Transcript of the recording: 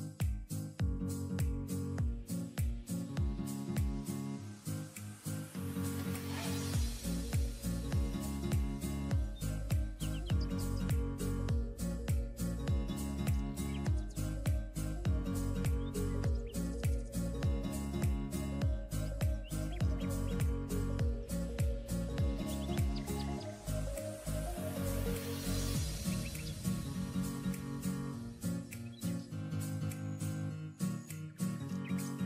(no speech)